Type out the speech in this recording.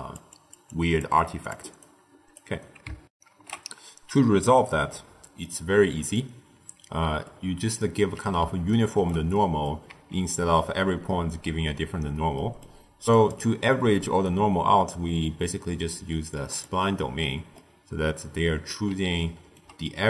weird artifact. Okay. To resolve that, it's very easy. You just give a kind of uniform the normal instead of every point giving a different normal. So to average all the normal out, we basically just use the spline domain so that they are choosing the